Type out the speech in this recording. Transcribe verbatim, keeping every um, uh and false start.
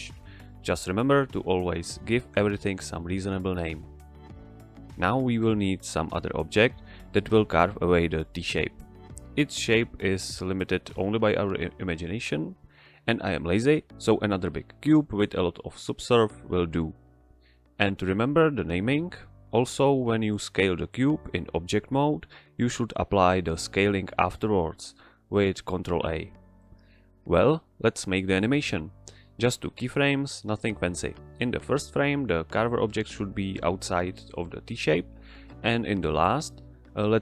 Just remember to always give everything some reasonable name. Now we will need some other object that will carve away the T-shape. Its shape is limited only by our imagination, and I am lazy, so another big cube with a lot of subsurf will do. And to remember the naming, also when you scale the cube in object mode, you should apply the scaling afterwards with control A. Well, let's make the animation. Just two keyframes, nothing fancy. In the first frame the carver object should be outside of the T-shape, and in the last, uh, let's